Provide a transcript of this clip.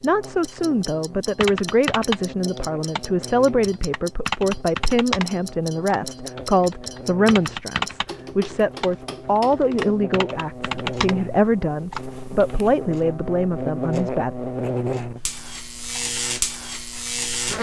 Not so soon, though, but that there was a great opposition in the Parliament to a celebrated paper put forth by Pym and Hampden and the rest, called the Remonstrance, which set forth all the illegal acts the king had ever done, but politely laid the blame of them on his bad